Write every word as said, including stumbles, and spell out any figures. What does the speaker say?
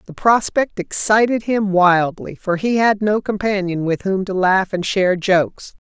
The prospect excited him wildly, for he had no companion with whom to laugh and share jokes.